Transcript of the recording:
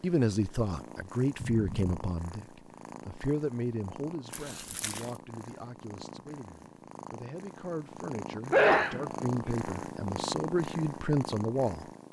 Even as he thought, a great fear came upon Dick, a fear that made him hold his breath as he walked into the oculist's waiting room, where the heavy carved furniture, dark green paper, and the sober-hued prints on the wall